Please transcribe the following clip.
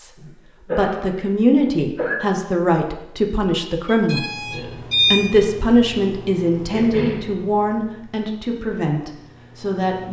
But the community has the right to punish the criminal. And this punishment is intended to warn and to prevent, so that